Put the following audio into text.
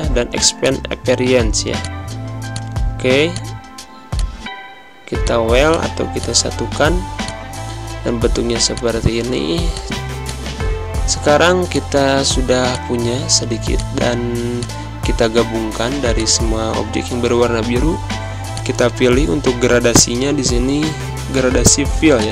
dan expand appearance ya. Oke, kita well atau kita satukan dan bentuknya seperti ini. Sekarang kita sudah punya sedikit dan kita gabungkan dari semua objek yang berwarna biru. Kita pilih untuk gradasinya di sini gradasi fill ya.